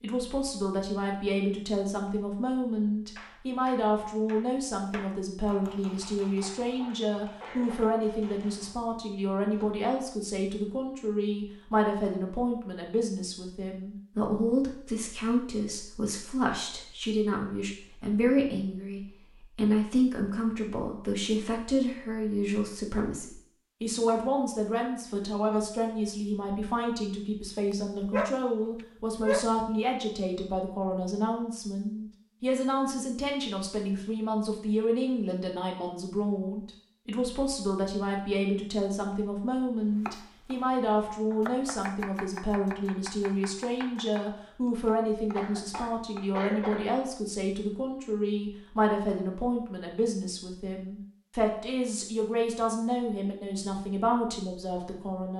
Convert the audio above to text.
It was possible that he might be able to tell something of moment. He might, after all, know something of this apparently mysterious stranger, who, for anything that Mrs. Partingley or anybody else could say to the contrary, might have had an appointment and business with him. The old Viscountess was flushed, she did not wish, and very angry, and I think uncomfortable, though she affected her usual supremacy. He saw at once that Ransford, however strenuously he might be fighting to keep his face under control, was most certainly agitated by the coroner's announcement. He has announced his intention of spending 3 months of the year in England and 9 months abroad. It was possible that he might be able to tell something of moment. He might, after all, know something of this apparently mysterious stranger, who, for anything that Mrs. Partingley or anybody else could say to the contrary, might have had an appointment and business with him. Fact is, your Grace doesn't know him and knows nothing about him, observed the coroner.